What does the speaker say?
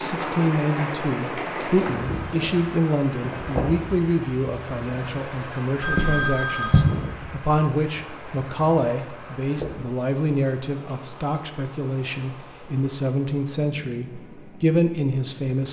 1692, Gutenberg issued in London a weekly review of financial and commercial transactions, upon which Macaulay based the lively narrative of stock speculation in the 17th century, given in his famous